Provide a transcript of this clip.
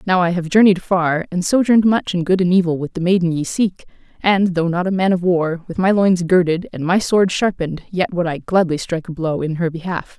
Now I have journeyed far, and sojourned much in good and evil with the maiden ye seek, and, though not a man of war, with my loins girded and my sword sharpened, yet would I gladly strike a blow in her behalf.